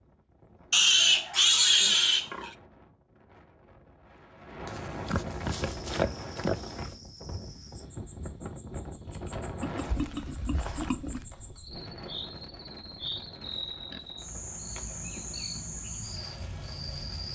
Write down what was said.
(no speech)